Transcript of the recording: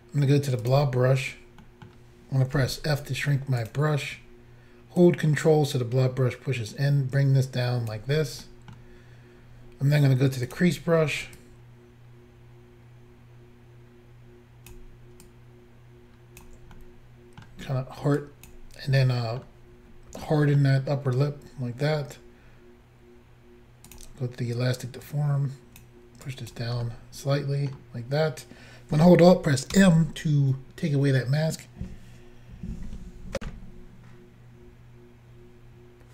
I'm going to go to the blob brush. I'm going to press F to shrink my brush. Hold Control so the blob brush pushes in. Bring this down like this. I'm then going to go to the crease brush. Kind of heart, and then harden that upper lip like that. Go to the elastic deform. Push this down slightly like that. I'm going to hold Alt, press M to take away that mask.